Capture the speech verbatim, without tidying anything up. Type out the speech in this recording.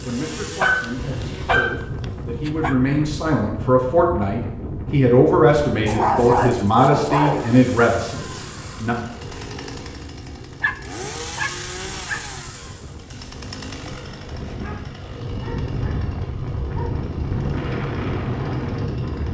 When Mister Flexen had declared that he would remain silent for a fortnight, he had overestimated both his modesty and his reticence. No.